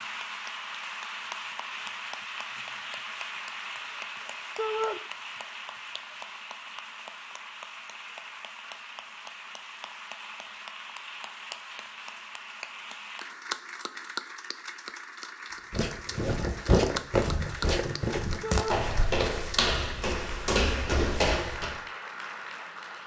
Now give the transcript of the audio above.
(no speech)